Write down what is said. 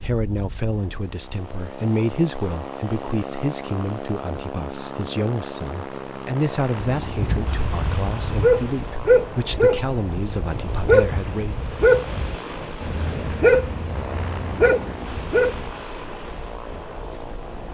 Herod now fell into a distemper, and made his will, and bequeathed his kingdom to Antipas, his youngest son, and this out of that hatred to Archelaus and Philippe, which the calumnies of Antipater had raised.